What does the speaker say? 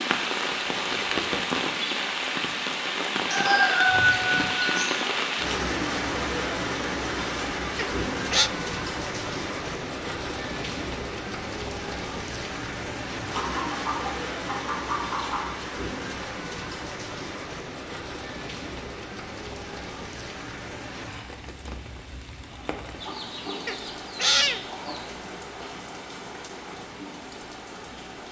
(no speech)